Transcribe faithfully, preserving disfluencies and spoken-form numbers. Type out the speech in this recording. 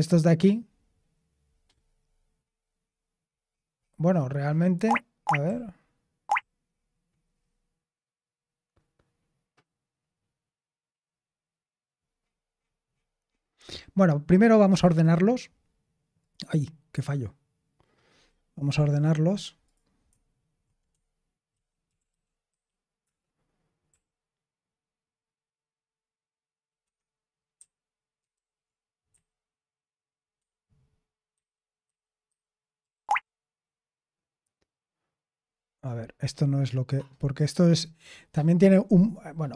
Estos de aquí. Bueno, realmente, a ver. Bueno, primero vamos a ordenarlos. ¡Ay, qué fallo! Vamos a ordenarlos. A ver, esto no es lo que... Porque esto es... También tiene un... Bueno,